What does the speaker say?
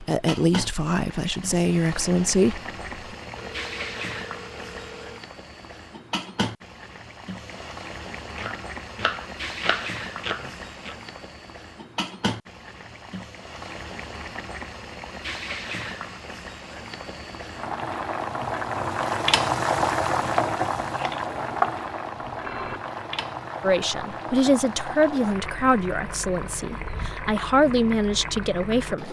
At least 5, I should say, Your Excellency. But it is a turbulent crowd, Your Excellency. I hardly managed to get away from it.